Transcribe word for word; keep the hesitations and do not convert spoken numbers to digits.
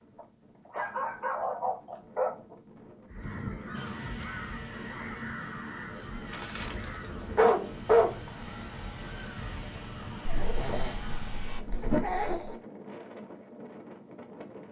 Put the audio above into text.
(no speech)